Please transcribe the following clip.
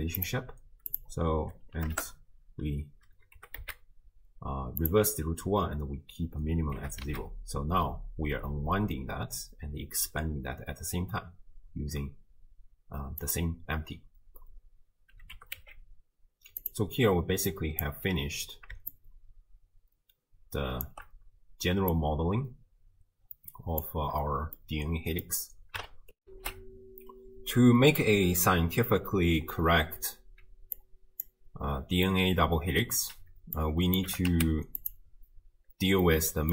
relationship. So, and we reverse the root 1 and we keep a minimum at 0. So now we are unwinding that and expanding that at the same time using the same empty. So here we basically have finished the general modeling of our DNA helix. To make a scientifically correct DNA double helix, we need to deal with the